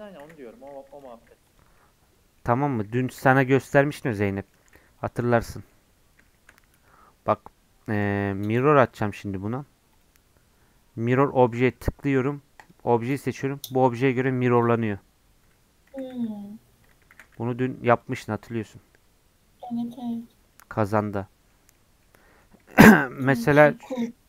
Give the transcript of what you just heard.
Yani onu diyorum, o muhabbet. Tamam mı? Dün sana göstermiştim Zeynep. Hatırlarsın. Bak mirror atacağım şimdi buna. Mirror objeye tıklıyorum. Objeyi seçiyorum. Bu objeye göre mirrorlanıyor. Bunu dün yapmıştın, hatırlıyorsun. Evet. Kazanda. Mesela